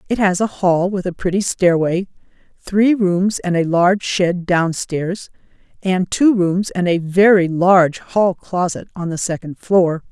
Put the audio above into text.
It has a hall with a pretty stairway, 3 rooms and a large shed downstairs, and 2 rooms and a very large hall closet on the 2nd floor.